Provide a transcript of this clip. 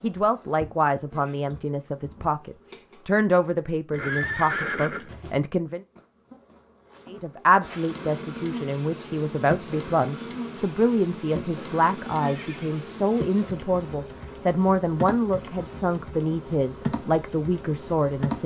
He dwelt likewise upon the emptiness of his pockets, turned over the papers in his pocket-book, and convinced the state of absolute destitution in which he was about to be plunged, the brilliancy of his black eyes became so insupportable that more than one look had sunk beneath his, like the weaker sword in a